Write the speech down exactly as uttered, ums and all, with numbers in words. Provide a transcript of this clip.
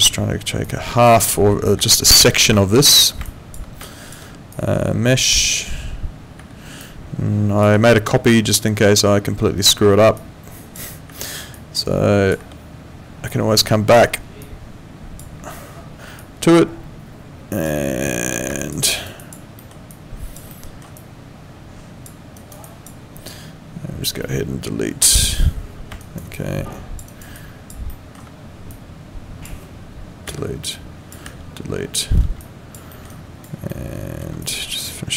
Just trying to take a half or uh, just a section of this uh, mesh. And I made a copy just in case I completely screw it up, so I can always come back to it. And I'll just go ahead and delete. Okay. Delete. Delete. And just finish